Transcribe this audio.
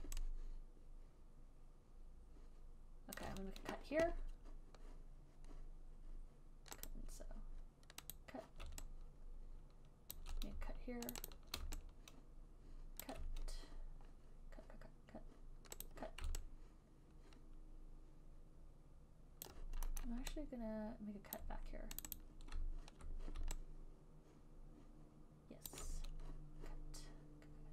Okay, I'm gonna make a cut here. So cut. Make a cut here. Cut. Cut, cut, cut, cut, cut. I'm actually gonna make a cut back here. Yes. Cut.